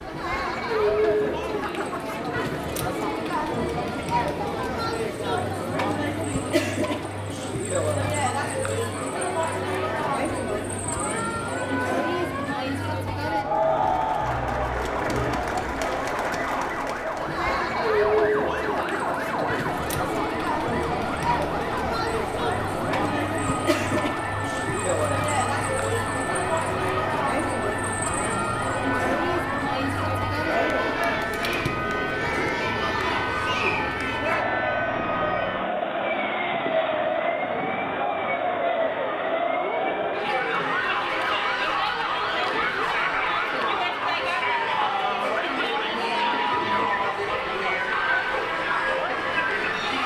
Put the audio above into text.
(no speech)